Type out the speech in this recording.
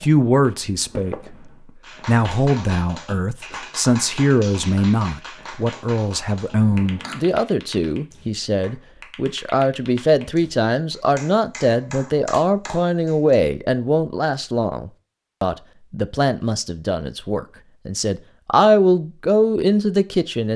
Few words he spake. Now hold thou, earth, since heroes may not, what earls have owned. The other two, he said, which are to be fed 3 times, are not dead, but they are pining away, and won't last long. Thought, the plant must have done its work, and said, I will go into the kitchen